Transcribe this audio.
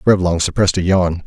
Revlon suppressed a yawn.